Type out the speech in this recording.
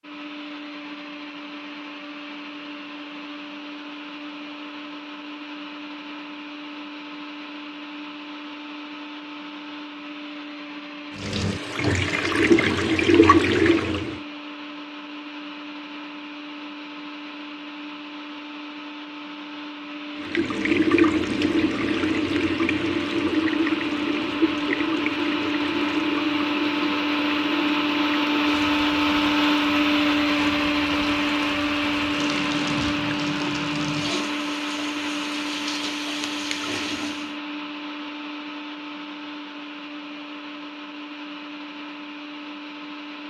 (no speech)